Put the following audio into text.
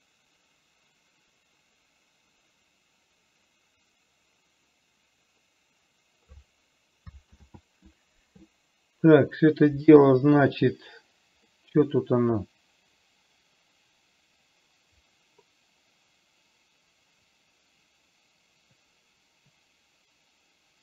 Так, все это дело, значит, что тут оно?